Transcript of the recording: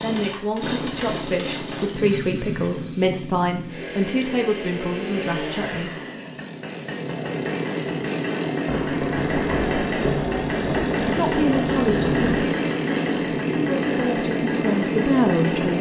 Then mix 1 cup of chopped fish with 3 sweet pickles, minced fine, and 2 tablespoonfuls of Madras chutney. Not being opposed to cooking, see what the director concerns the power of choice.